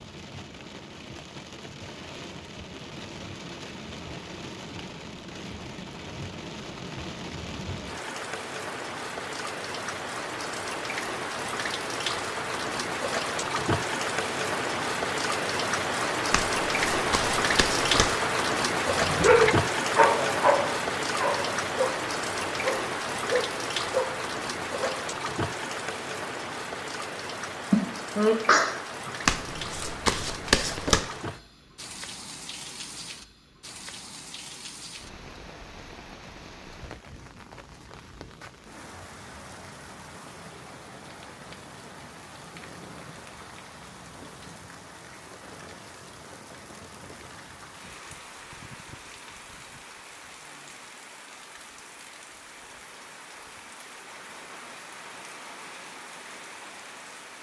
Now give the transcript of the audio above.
(no speech)